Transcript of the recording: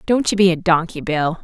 Don't you be a donkey, Bill.